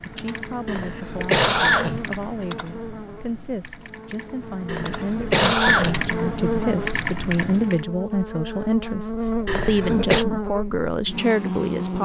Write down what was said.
The chief problem with the philosophy of all ages consists just in finding the indispensable connection which exists between individual and social interests. Leaving just one poor girl as charitably as possible.